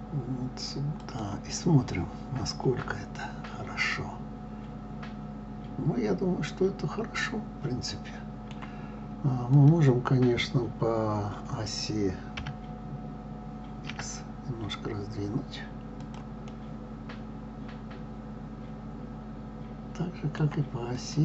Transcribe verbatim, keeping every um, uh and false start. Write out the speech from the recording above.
Вот сюда. И смотрим, насколько это хорошо. Ну, я думаю, что это хорошо, в принципе. Мы можем, конечно, по оси X немножко раздвинуть. Так же, как и по оси